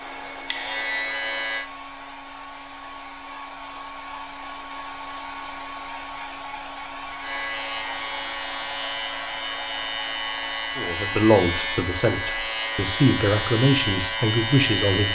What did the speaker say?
Had belonged to the Senate, received their acclamations and good wishes on his